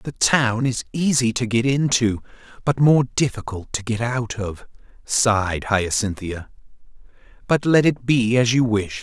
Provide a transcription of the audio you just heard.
The town is easy to get into, but more difficult to get out of, sighed Hyacinthia. But let it be as you wish.